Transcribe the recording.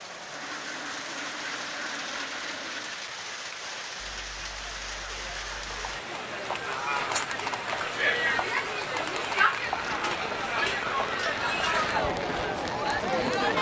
(no speech)